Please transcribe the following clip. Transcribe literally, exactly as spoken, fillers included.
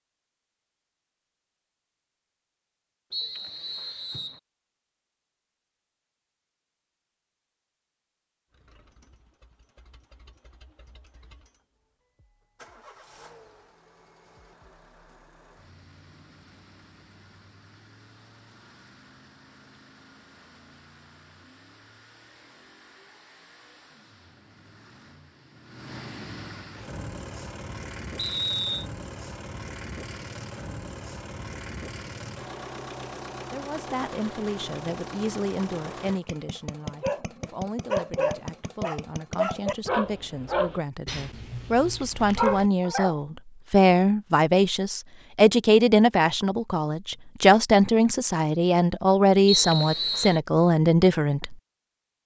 There was that in Felicia that would easily endure any condition in life, if only the liberty to act fully on her conscientious convictions were granted her. Rose was twenty-one years old, fair, vivacious, educated in a fashionable college, just entering society, and already somewhat cynical and indifferent.